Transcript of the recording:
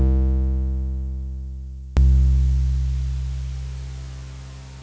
(no speech)